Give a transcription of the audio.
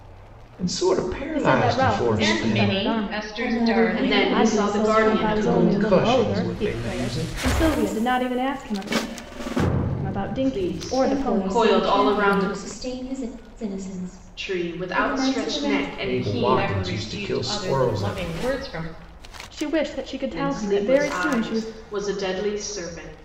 And sort of paralyzed before a spin. And then he saw the Guardian told concussions with big music. And Sylvia did not even ask him about Dinky or the police. Coiled all around him. Sustain his innocence. Tree with outstretched neck and keen Watkins used to kill squirrels. Loving words from her. She wished that she could tell him that very soon she was a deadly serpent.